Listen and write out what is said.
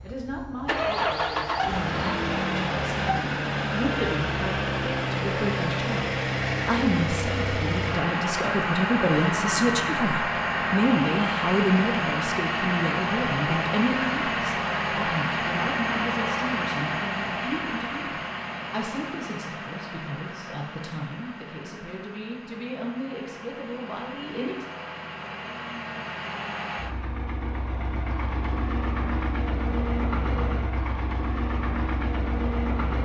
It is not my fault that I was born naked and unsightly. Nobody had ever told me that. I myself believed I had discovered what everybody else is searching for, namely how the murderer escaped from the Yellow Room without any clues, and without Mademoiselle Stangerson having had anything to do with it. I cite this as examples because, at the time, the case appeared to me to be only explicable by the